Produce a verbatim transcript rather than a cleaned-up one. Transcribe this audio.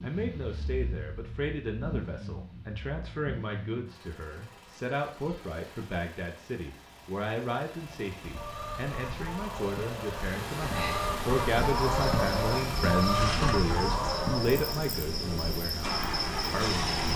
I made no stay there, but freighted another vessel, and transferring my goods to her, set out forthright for Baghdad city, where I arrived in safety, and entering my quarter and repairing to my house, foregathered with my family, friends, and familiars, and laid up my goods in my warehouse.